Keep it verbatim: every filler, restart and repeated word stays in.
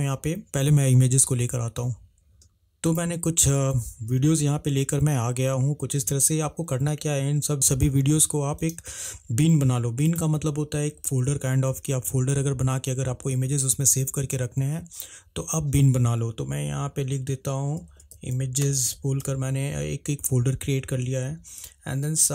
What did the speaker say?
यहाँ पे पहले मैं इमेजेस को लेकर आता हूँ। तो मैंने कुछ वीडियोस यहाँ पे लेकर मैं आ गया हूँ कुछ इस तरह से। आपको करना क्या है, इन सब सभी वीडियोस को आप एक बीन बना लो। बीन का मतलब होता है एक फ़ोल्डर काइंड ऑफ कि आप फोल्डर अगर बना के अगर आपको इमेजेस उसमें सेव करके रखने हैं तो आप बीन बना लो। तो मैं यहाँ पे लिख देता हूँ इमेजेस बोलकर मैंने एक एक फ़ोल्डर क्रिएट कर लिया है। And then